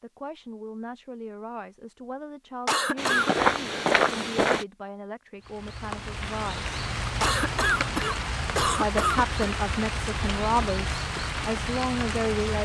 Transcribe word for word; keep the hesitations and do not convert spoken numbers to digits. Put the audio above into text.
the question will naturally arise as to whether the child's hearing can be aided by an electric or mechanical device. By the captain of Mexican robbers, as long as they relate